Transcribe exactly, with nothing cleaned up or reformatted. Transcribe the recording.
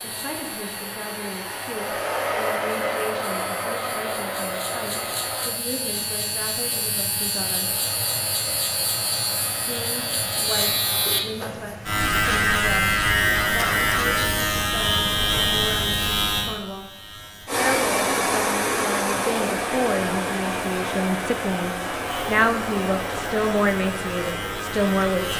The site of which was gradually obscured by the recreation of the first person from the site was moved in for establish and substance of it. Clean, white, clean effect, clean away. That includes the Cornwall. Before in his emaciation and sickliness, now he looked still more emaciated, still more wasted.